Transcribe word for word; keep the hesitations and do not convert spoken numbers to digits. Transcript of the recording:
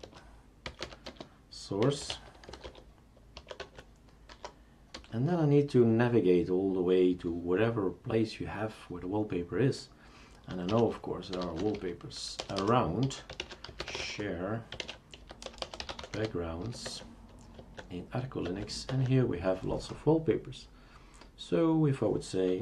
source. And then I need to navigate all the way to whatever place you have where the wallpaper is. And I know, of course, there are wallpapers around. Share backgrounds in Arco Linux, and here we have lots of wallpapers. So if I would say